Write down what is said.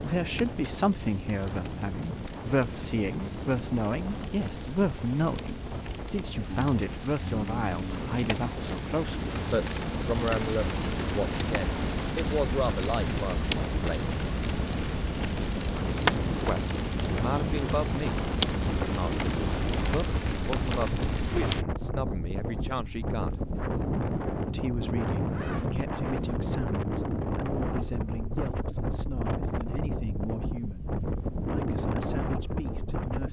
There should be something here worth having, worth seeing, worth knowing. Yes, worth knowing. Since you found it, worth your while to hide it up so closely. But from around 11 is what we get. It was rather light whilst I was playing. Well, it might have been above me. Snubbed. But it wasn't above me. Really, snubbing me every chance she got. What he was reading kept emitting sounds more resembling yelps and snarls than anything more human, like some savage beast nursing